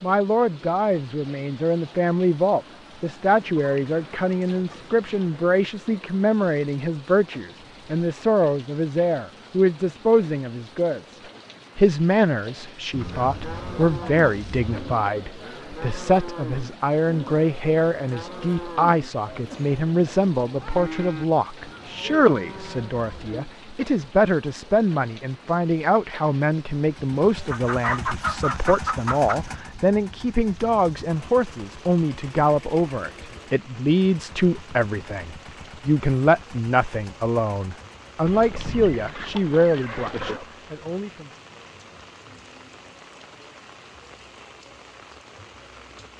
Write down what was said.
My Lord Guy's remains are in the family vault. The statuaries are cutting an inscription graciously commemorating his virtues and the sorrows of his heir, who is disposing of his goods. His manners, she thought, were very dignified. The set of his iron-gray hair and his deep eye-sockets made him resemble the portrait of Locke. "Surely," said Dorothea, "it is better to spend money in finding out how men can make the most of the land which supports them all, than in keeping dogs and horses only to gallop over it. It leads to everything. You can let nothing alone." Unlike Celia, she rarely blushed, and only from